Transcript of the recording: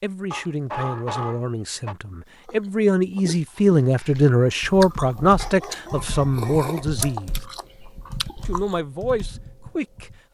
Every shooting pain was an alarming symptom, every uneasy feeling after dinner a sure prognostic of some mortal disease. You know my voice? Quick!